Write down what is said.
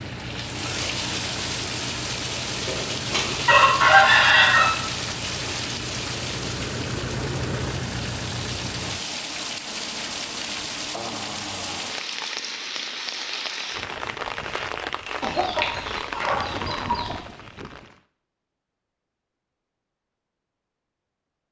(no speech)